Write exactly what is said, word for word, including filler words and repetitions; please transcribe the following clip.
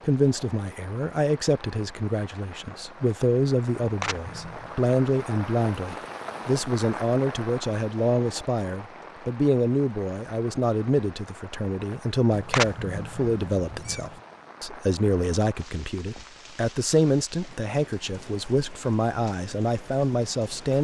Convinced of my error, I accepted his congratulations, with those of the other boys, blandly and blindly. This was an honor to which I had long aspired, but being a new boy, I was not admitted to the fraternity until my character had fully developed itself, as nearly as I could compute it. At the same instant, the handkerchief was whisked from my eyes, and I found myself standing